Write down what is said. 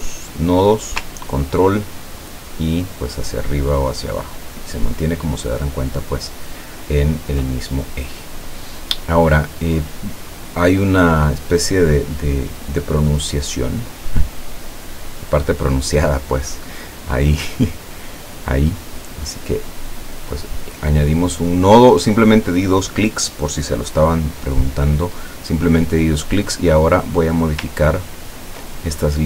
nodos, control y pues hacia arriba o hacia abajo. Se mantiene, como se darán cuenta, pues en el mismo eje. Ahora hay una especie de pronunciación, parte pronunciada pues ahí, así que pues añadimos un nodo. Simplemente di 2 clics, por si se lo estaban preguntando, simplemente di 2 clics y ahora voy a modificar estas líneas